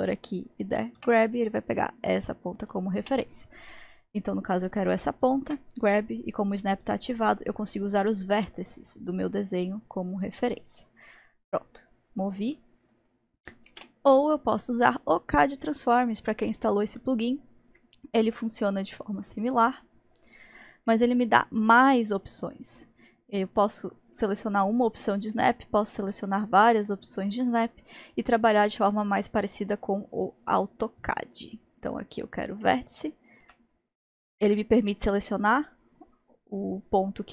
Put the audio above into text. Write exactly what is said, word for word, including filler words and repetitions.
aqui e der grab, ele vai pegar essa ponta como referência. Então, no caso, eu quero essa ponta, grab, e como o snap está ativado, eu consigo usar os vértices do meu desenho como referência. Pronto, movi. Ou eu posso usar o C A D Transforms, para quem instalou esse plugin. Ele funciona de forma similar, mas ele me dá mais opções. Eu posso selecionar uma opção de snap, posso selecionar várias opções de snap e trabalhar de forma mais parecida com o AutoCAD. Então aqui eu quero vértice, ele me permite selecionar o ponto que